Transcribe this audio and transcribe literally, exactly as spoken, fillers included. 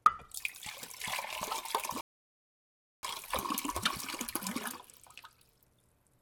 (no speech)